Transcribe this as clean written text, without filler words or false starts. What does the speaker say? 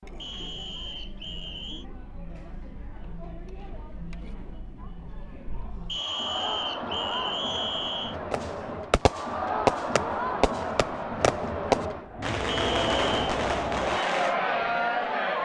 (no speech)